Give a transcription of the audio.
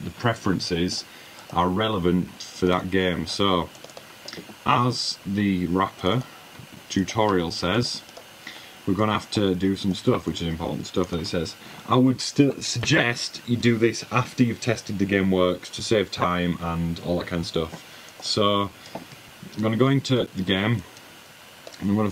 the preferences are relevant for that game. So as the wrapper tutorial says, we're going to have to do some stuff, which is important stuff, and it says, I would still suggest you do this after you've tested the game works to save time and all that kind of stuff. So I'm going to go into the game, and I'm going to